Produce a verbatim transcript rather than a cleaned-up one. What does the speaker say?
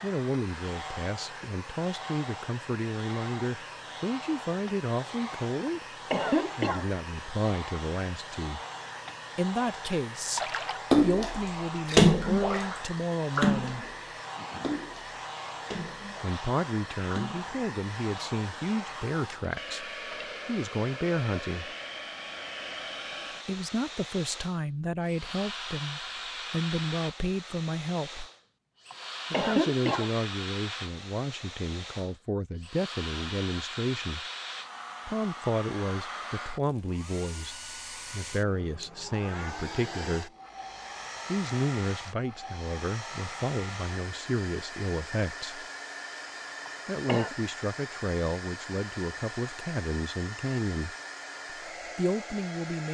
When a woman drove past and tossed me the comforting reminder, "Don't you find it awfully cold?" I did not reply to the last two. In that case, the opening will be made early tomorrow morning. When Pod returned, he told them he had seen huge bear tracks. He was going bear hunting. It was not the first time that I had helped him and been well paid for my help. The President's inauguration at Washington called forth a deafening demonstration. Tom thought it was the Twombly Boys, nefarious Sam in particular. These numerous bites, however, were followed by no serious ill effects. At length we struck a trail which led to a couple of cabins in the canyon. The opening will be made